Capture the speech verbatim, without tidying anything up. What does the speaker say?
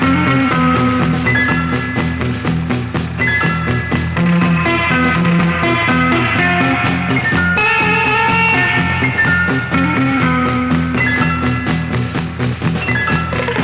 (no speech)